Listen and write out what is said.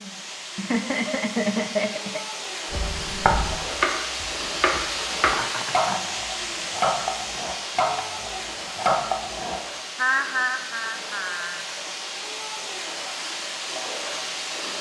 (no speech)